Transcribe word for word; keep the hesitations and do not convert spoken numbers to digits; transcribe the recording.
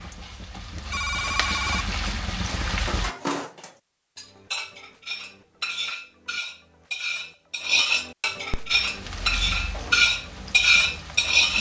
(no speech)